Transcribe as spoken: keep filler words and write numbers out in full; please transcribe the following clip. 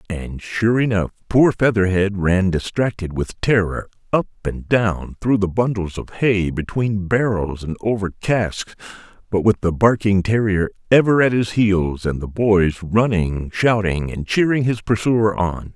And sure enough, poor Featherhead ran distracted with terror up and down through the bundles of hay, between barrels and over casks, but with the barking terrier ever at his heels and the boys running, shouting, and cheering his pursuer on.